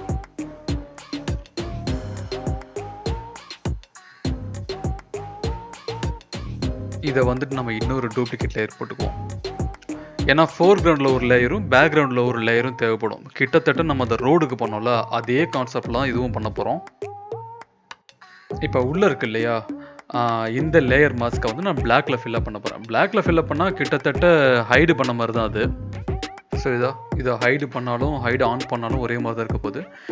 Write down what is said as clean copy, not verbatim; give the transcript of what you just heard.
இதை வந்துட்டு நம்ம இன்னொரு டூப்ளிகேட் லேயர் போட்டுக்குவோம். ஏன்னா ஃபோர்கிரவுண்டில் ஒரு லேயரும் பேக்ரவுண்டில் ஒரு லேயரும் தேவைப்படும். கிட்டத்தட்ட நம்ம அந்த ரோடுக்கு பண்ணோம்ல அதே கான்செப்ட்லாம் இதுவும் பண்ண போகிறோம். இப்போ உள்ளே இருக்கு இல்லையா, இந்த லேயர் மாஸ்க்கை வந்து நான் பிளாக்ல ஃபில்அப் பண்ண போகிறேன். பிளாக்ல ஃபில்அப் பண்ணால் கிட்டத்தட்ட ஹைடு பண்ண மாதிரி தான் அது. ஸோ இதை ஹைடு பண்ணாலும் ஹைடு ஆன் பண்ணாலும் ஒரே மாதிரி தான் இருக்க போகுது.